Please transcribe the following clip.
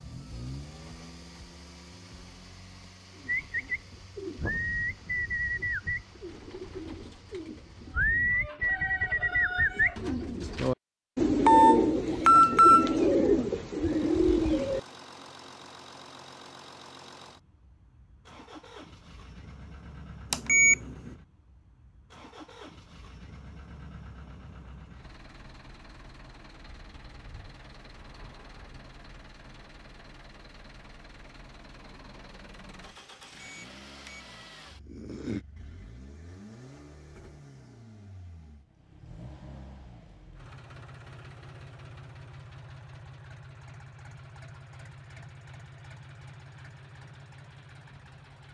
(no speech)